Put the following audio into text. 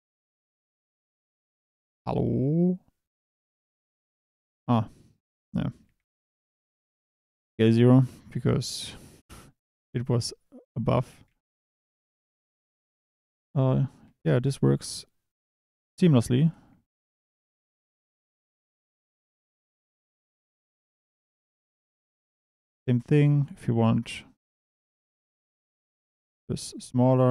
Hallo? Ah, yeah. Scale 0 because it was above. Yeah, this works seamlessly. Same thing if you want this smaller.